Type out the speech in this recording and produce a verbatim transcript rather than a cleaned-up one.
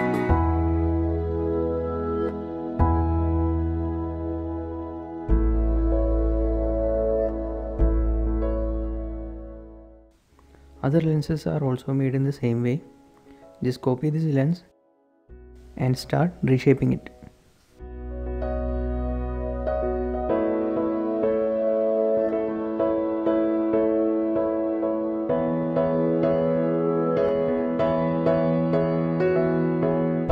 Other lenses are also made in the same way. Just copy this lens and start reshaping it.